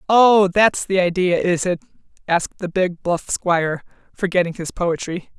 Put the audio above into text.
Oh, that's the idea, is it? Asked the big, bluff squire, forgetting his poetry.